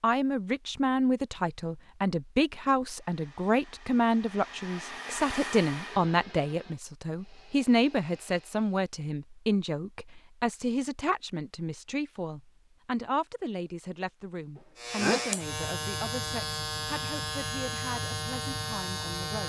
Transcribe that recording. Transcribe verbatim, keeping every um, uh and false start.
I am a rich man with a title and a big house and a great command of luxuries, sat at dinner on that day at Mistletoe. His neighbour had said some word to him, in joke, as to his attachment to Miss Trefoil, and after the ladies had left the room, another neighbour of the other sex had hoped that he had had a pleasant time on the road.